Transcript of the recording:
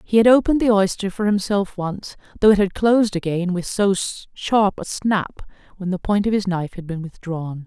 He had opened the oyster for himself once, though it had closed again with so sharp a snap when the point of his knife had been withdrawn.